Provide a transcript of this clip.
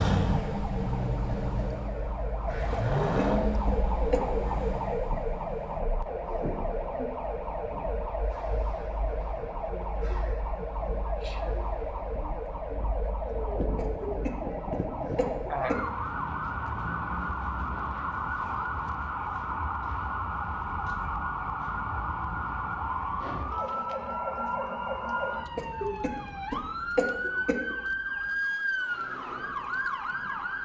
(no speech)